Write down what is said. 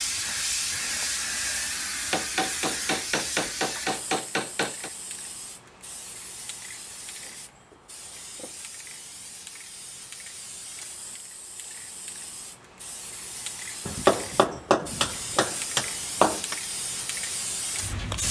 (no speech)